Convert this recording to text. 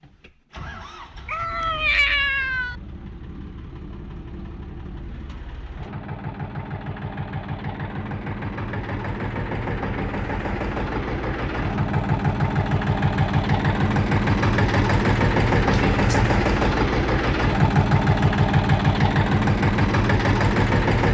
(no speech)